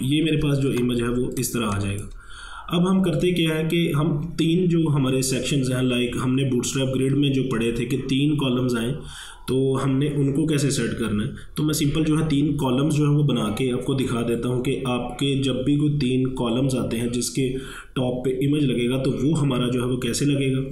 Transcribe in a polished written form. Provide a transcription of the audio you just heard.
ये मेरे पास जो इमेज है वो इस तरह आ जाएगा। अब हम करते क्या है कि हम 3 जो हमारे सेक्शंस हैं, लाइक हमने बूटस्ट्रैप ग्रिड में जो पढ़े थे कि 3 कॉलम्स आएँ, तो हमने उनको कैसे सेट करना है। तो मैं सिंपल जो है 3 कॉलम्स जो है वो बना के आपको दिखा देता हूँ कि आपके जब भी कोई 3 कॉलम्स आते हैं जिसके टॉप पे इमेज लगेगा तो वो हमारा जो है वो कैसे लगेगा।